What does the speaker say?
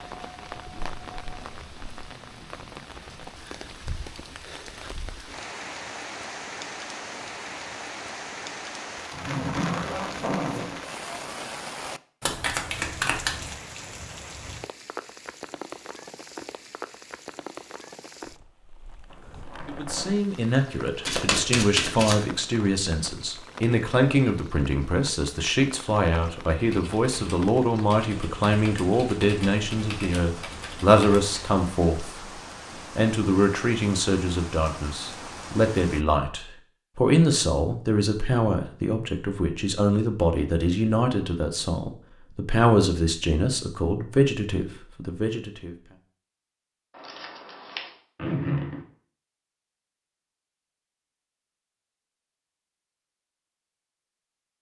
It would seem inaccurate to distinguish 5 exterior senses. In the clanking of the printing press, as the sheets fly out, I hear the voice of the Lord Almighty proclaiming to all the dead nations of the earth, Lazarus, come forth, and to the retreating surges of darkness, let there be light. For in the soul there is a power, the object of which is only the body that is united to that soul. The powers of this genus are called vegetative, for the vegetative power.